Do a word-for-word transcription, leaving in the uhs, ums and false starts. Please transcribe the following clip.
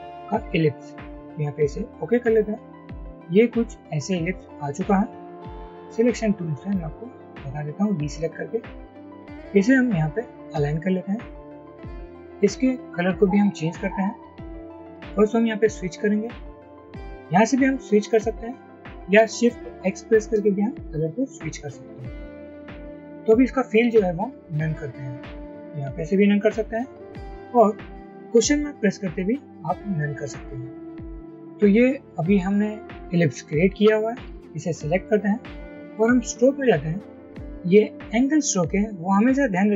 का इलिप्स। यहाँ पे इसे ओके कर लेते हैं। ये कुछ ऐसे इलिप्स आ चुका है। सिलेक्शन टूल से मैं आपको बता देता हूँ, डीसिलेक्ट करके इसे हम यहाँ पे अलाइन कर लेते हैं। इसके कलर को भी हम चेंज करते हैं और उसको हम यहाँ पे स्विच करेंगे। यहाँ से भी हम स्विच कर सकते हैं या शिफ्ट एक्स प्रेस करके भी हम कलर को स्विच कर सकते हैं। तो अभी इसका फील जो है वो नन करते हैं। यहाँ पे से भी नन कर सकते हैं और क्वेश्चन में प्रेस करके भी आप नन कर सकते हैं। तो ये अभी हमने इलिप्स क्रिएट किया हुआ है। इसे सिलेक्ट करते हैं और हम स्ट्रोक में जाते हैं। ये एंगल स्ट्रोक है, वो हमेशा ध्यान